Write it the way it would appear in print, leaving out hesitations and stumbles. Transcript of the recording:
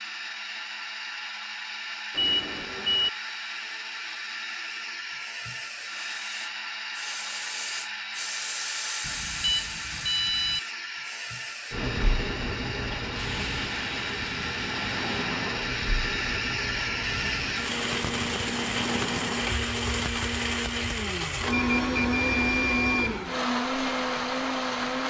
(no speech)